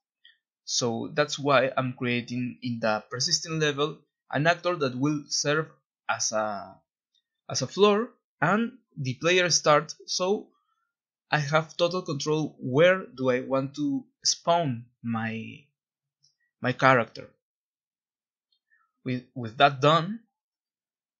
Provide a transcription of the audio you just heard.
So that's why I'm creating in the persistent level an actor that will serve as a floor, and the player starts, so I have total control where do I want to spawn my character. With that done,